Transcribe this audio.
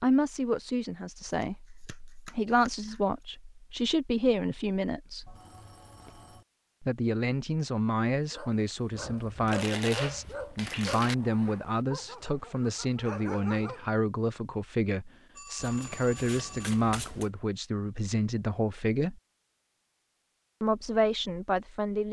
I must see what Susan has to say. He glanced at his watch. She should be here in a few minutes. That the Elentines or Mayas, when they sought to simplify their letters and combine them with others, took from the center of the ornate hieroglyphical figure some characteristic mark with which they represented the whole figure? From observation by the friendly